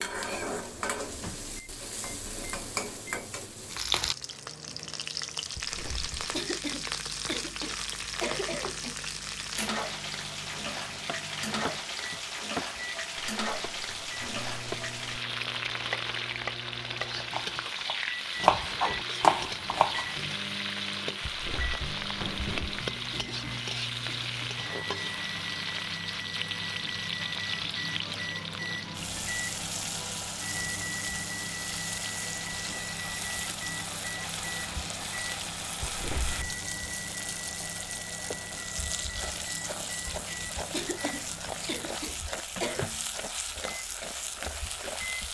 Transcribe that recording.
(no speech)